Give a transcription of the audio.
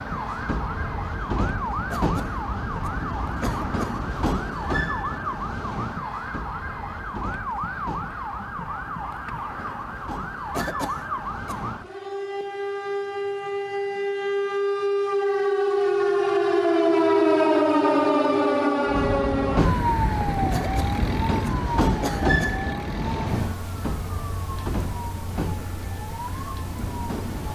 (no speech)